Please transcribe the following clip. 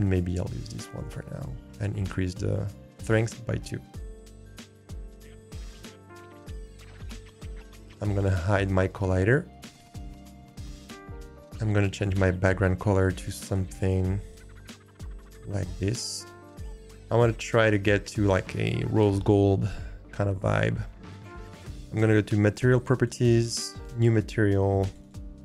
Maybe I'll use this one for now and increase the strength by 2. I'm gonna hide my collider. I'm gonna change my background color to something like this. I want to try to get to like a rose gold kind of vibe. I'm gonna go to material properties, new material,